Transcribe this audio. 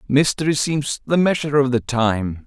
Mystery seems the measure of the time.